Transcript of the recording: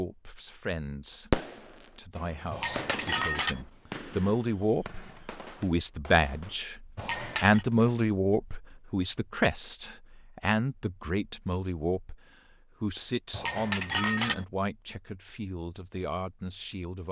Warp's friends to thy house, he told him. The Mouldiwarp, who is the badge, and the Mouldiwarp, who is the crest, and the great Mouldiwarp, who sits on the green and white checkered field of the Arden's shield of